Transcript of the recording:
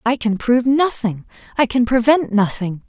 I can prove nothing. I can prevent nothing.